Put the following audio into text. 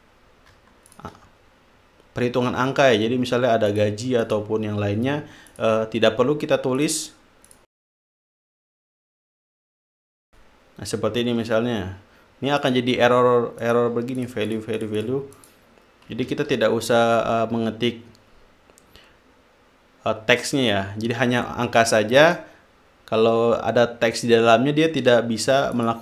perhitungan angka ya. Jadi misalnya ada gaji ataupun yang lainnya, tidak perlu kita tulis. Nah, seperti ini misalnya. Ini akan jadi error begini, value. Jadi kita tidak usah mengetik teksnya ya. Jadi hanya angka saja. Kalau ada teks di dalamnya dia tidak bisa melakukan